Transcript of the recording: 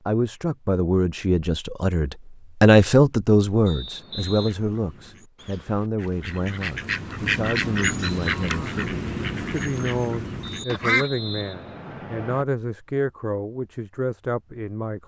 I was struck by the words she had just uttered, and I felt that those words, as well as her looks, had found their way to my heart, besides inducing my gentle sympathy. To be known as a living man, and not as a scarecrow which is dressed up in my